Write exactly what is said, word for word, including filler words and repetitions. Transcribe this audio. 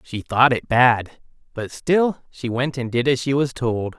She thought it bad, but still she went and did as she was told.